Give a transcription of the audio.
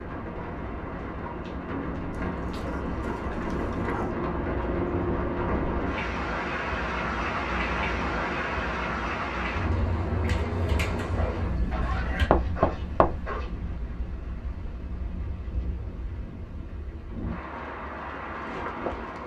(no speech)